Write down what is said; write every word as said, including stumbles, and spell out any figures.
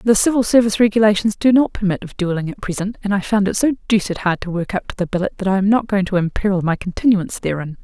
The civil service regulations do not permit of duelling at present, and I found it so deuced hard to work up to the billet that I am not going to imperil my continuance therein.